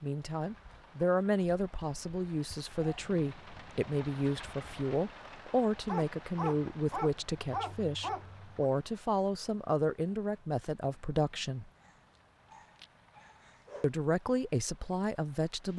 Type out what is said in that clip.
Meantime, there are many other possible uses for the tree. It may be used for fuel, or to make a canoe with which to catch fish, or to follow some other indirect method of production. They're directly a supply of vegetable